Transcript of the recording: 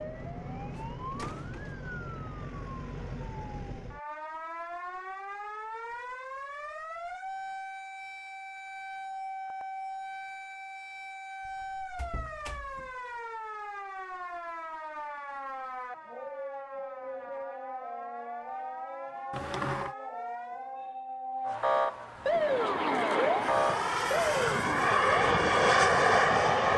(no speech)